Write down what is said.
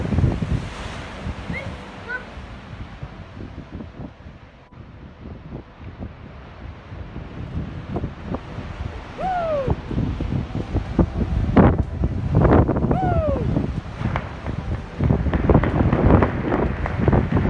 (no speech)